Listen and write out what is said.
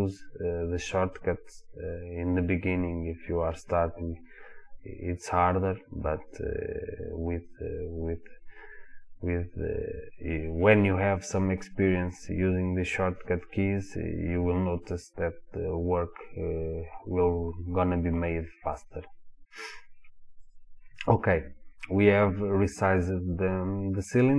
use the shortcuts in the beginning. If you are starting, it's harder, but when you have some experience using the shortcut keys, you will notice that the work will gonna be made faster. Okay, we have resized the cylinder.